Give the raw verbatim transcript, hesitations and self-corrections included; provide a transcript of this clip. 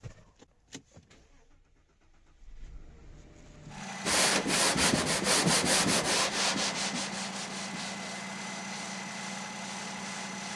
(no speech)